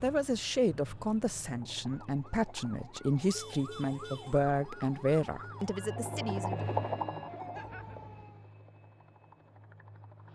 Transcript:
There was a shade of condescension and patronage in his treatment of Berg and Vera. To visit the cities and